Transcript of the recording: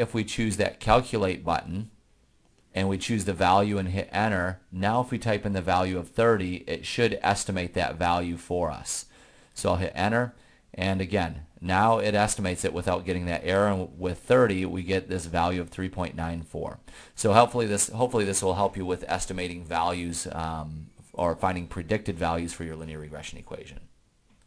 if we choose that calculate button and we choose the value and hit enter, now if we type in the value of 30, it should estimate that value for us. So I'll hit enter, and again, now it estimates it without getting that error, and with 30 we get this value of 3.94. So hopefully this will help you with estimating values or finding predicted values for your linear regression equation.